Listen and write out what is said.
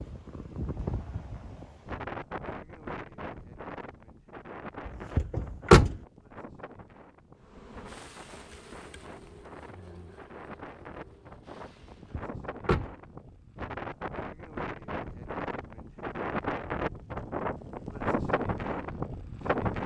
(no speech)